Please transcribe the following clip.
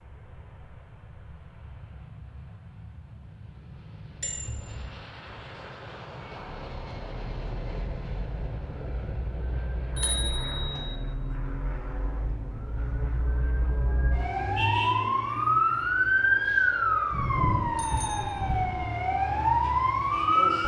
(no speech)